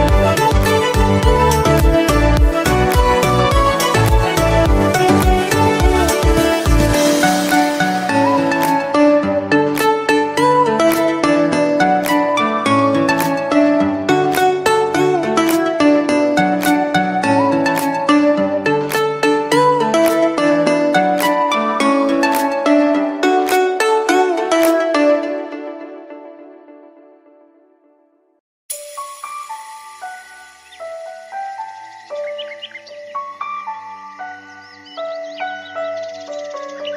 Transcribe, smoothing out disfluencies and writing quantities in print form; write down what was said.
(no speech)